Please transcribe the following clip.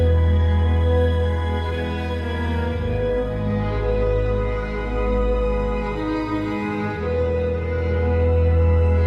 (no speech)